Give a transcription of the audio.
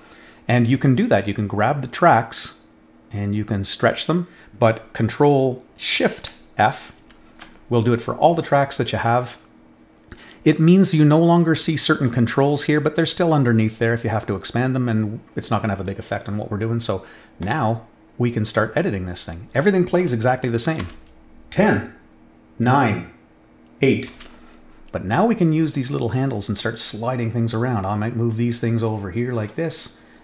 And you can do that. You can grab the tracks and you can stretch them, but Control-Shift-F will do it for all the tracks that you have. It means you no longer see certain controls here, but they're still underneath there if you have to expand them, and it's not going to have a big effect on what we're doing. So now we can start editing this thing. Everything plays exactly the same. 10, 9, 8. But now we can use these little handles and start sliding things around. I might move these things over here like this,